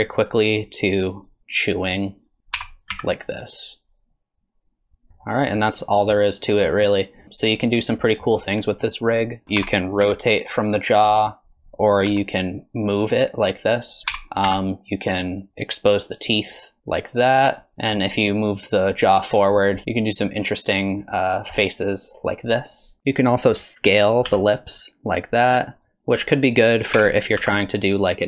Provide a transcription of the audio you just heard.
quickly to chewing like this. All right, and that's all there is to it, really. So you can do some pretty cool things with this rig. You can rotate from the jaw, or you can move it like this. You can expose the teeth like that. And if you move the jaw forward, you can do some interesting faces like this. You can also scale the lips like that, which could be good for if you're trying to do like